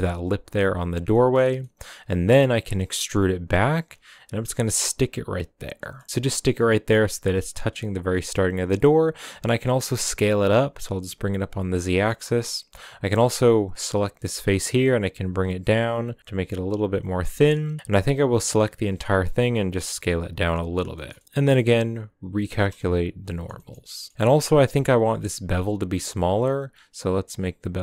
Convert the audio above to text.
that lip there on the doorway, and then I can extrude it back, and I'm just going to stick it right there. So just stick it right there so that it's touching the very starting of the door, and I can also scale it up, so I'll just bring it up on the Z-axis. I can also select this face here, and I can bring it down to make it a little bit more thin, and I think I will select the entire thing and just scale it down a little bit. And then again, recalculate the normals. And also I think I want this bevel to be smaller, so let's make the bevel